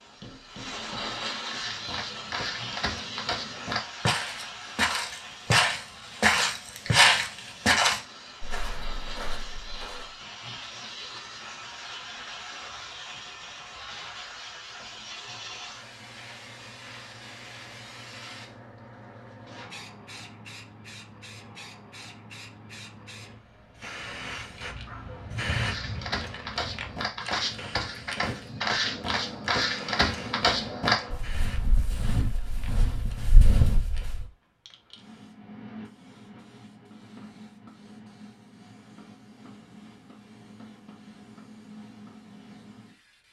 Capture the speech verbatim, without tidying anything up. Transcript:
(no speech)